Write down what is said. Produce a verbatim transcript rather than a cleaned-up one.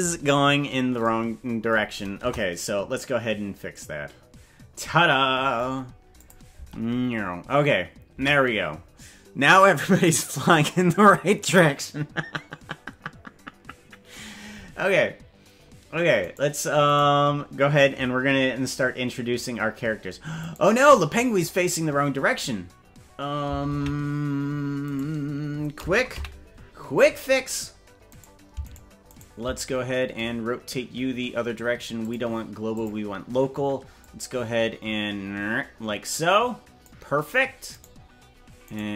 is going in the wrong direction. Okay, so let's go ahead and fix that. Ta-da! Okay, there we go. Now everybody's flying in the right direction. Okay. Okay, let's um go ahead and we're gonna start introducing our characters. Oh no, Lepengui's facing the wrong direction. Um, quick, quick fix. Let's go ahead and rotate you the other direction. We don't want global, we want local. Let's go ahead and like so. Perfect. And